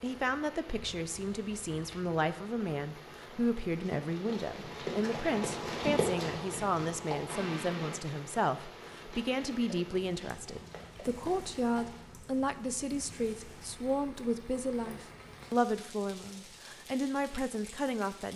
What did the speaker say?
He found that the pictures seemed to be scenes from the life of a man who appeared in every window, and the prince, fancying that he saw in this man some resemblance to himself, began to be deeply interested. The courtyard, unlike the city streets, swarmed with busy life. Beloved Florimond, and in my presence cutting off that